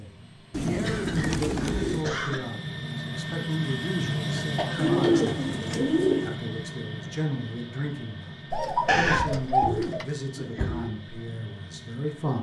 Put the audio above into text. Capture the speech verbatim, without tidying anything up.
Expecting the usual alcohol experience, generally drinking. Visits of a kind, Pierre was very fond.